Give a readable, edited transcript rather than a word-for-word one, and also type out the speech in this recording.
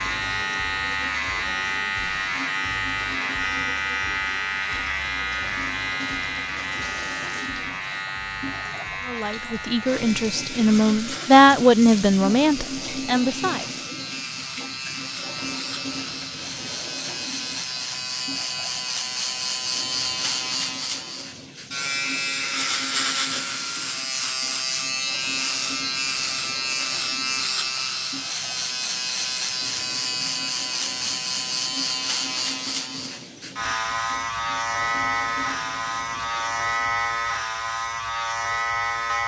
Light with eager interest in a moment. That wouldn't have been romantic. And besides,